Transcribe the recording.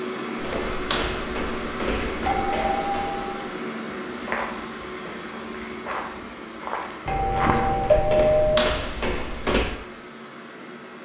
(no speech)